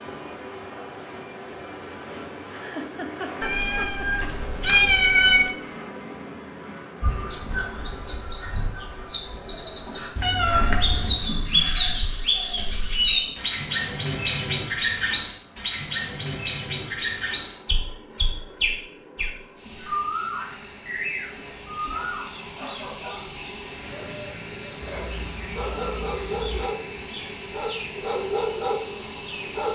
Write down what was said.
(no speech)